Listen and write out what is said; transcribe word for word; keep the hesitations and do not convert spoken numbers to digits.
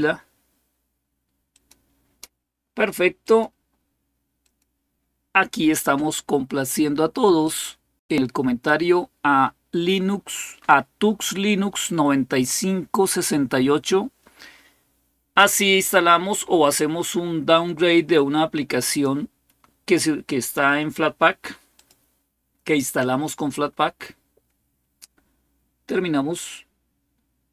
Perfecto. Aquí estamos complaciendo a todos. El comentario a Linux, a Tux Linux noventa y cinco sesenta y ocho. Así instalamos o hacemos un downgrade de una aplicación que, se, que está en Flatpak, que instalamos con Flatpak. Terminamos.